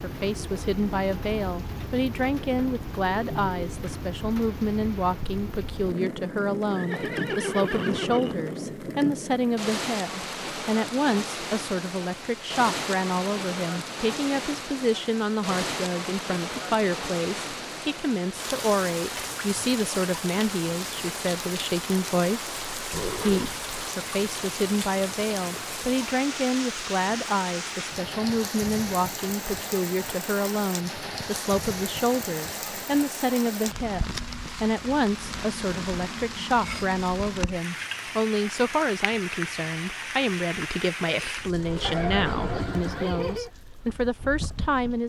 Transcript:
Her face was hidden by a veil, but he drank in with glad eyes the special movement in walking peculiar to her alone, the slope of the shoulders, and the setting of the head, and at once a sort of electric shock ran all over him. Taking up his position on the hearthrug in front of the fireplace, he commenced to orate. "You see the sort of man he is," she said with a shaking voice. Her face was hidden by a veil, but he drank in with glad eyes the special movement in walking peculiar to her alone, the slope of the shoulders, and the setting of the head, and at once a sort of electric shock ran all over him. "Only, so far as I am concerned, I am ready to give my explanation now," in his nose, and for the first time in his